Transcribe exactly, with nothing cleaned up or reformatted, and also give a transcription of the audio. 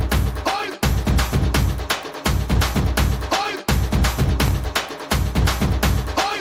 (no speech)